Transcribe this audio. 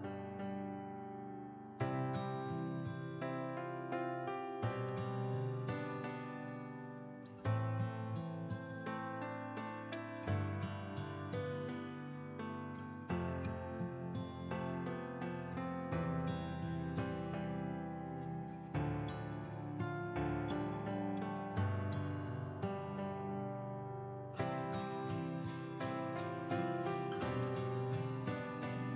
(no speech)